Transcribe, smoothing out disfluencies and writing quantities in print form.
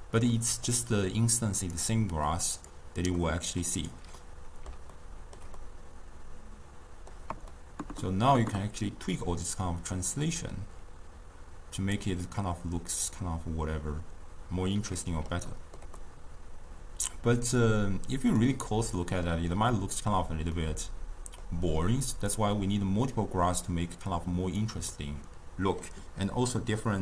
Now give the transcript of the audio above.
but it's just the instance in the same grass that you will actually see. So now you can actually tweak all this kind of translation to make it kind of looks kind of whatever, more interesting or better. But if you really close look at that, it might look kind of a little bit boring. That's why we need multiple graphs to make kind of more interesting look, and also different